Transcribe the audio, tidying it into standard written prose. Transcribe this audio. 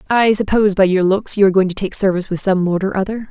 I suppose by your looks you are going to take service with some lord or other?